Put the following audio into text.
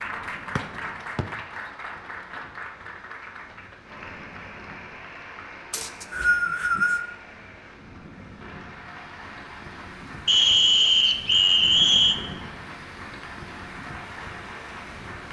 (no speech)